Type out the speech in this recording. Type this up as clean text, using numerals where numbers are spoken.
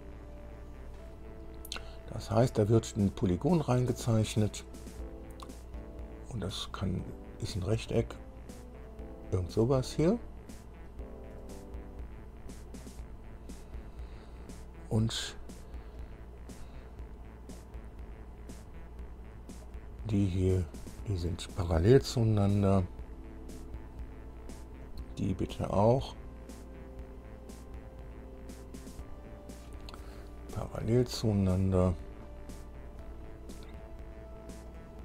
Das heißt, da wird ein Polygon reingezeichnet und das ist ein Rechteck, irgend sowas hier. Und die hier, die sind parallel zueinander. Die bitte auch. Parallel zueinander.